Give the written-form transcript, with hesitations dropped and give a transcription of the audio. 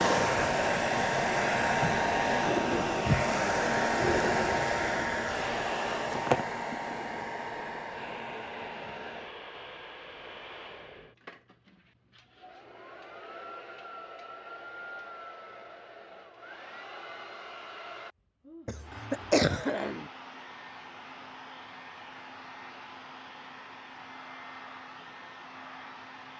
(no speech)